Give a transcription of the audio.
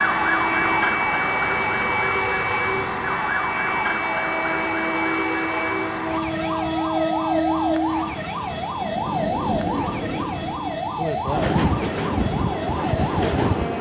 What was that?